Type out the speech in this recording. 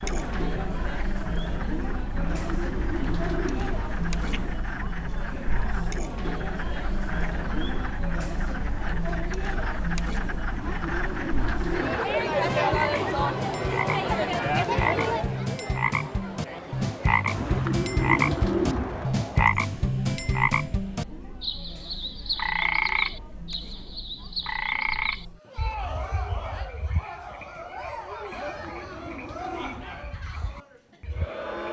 (no speech)